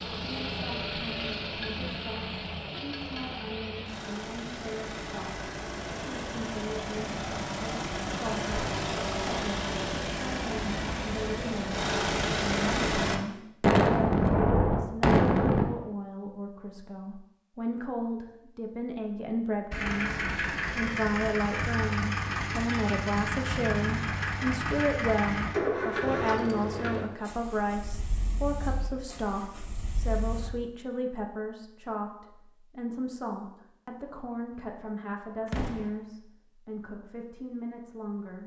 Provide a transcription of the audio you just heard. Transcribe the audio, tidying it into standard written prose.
or oil or Crisco. When cold, dip in egg and breadcrumbs and fry a light brown. Then add a glass of sherry and stir it well before adding also a cup of rice, 4 cups of stock, several sweet chili peppers chopped, and some salt. Add the corn cut from half a dozen ears and cook 15 minutes longer.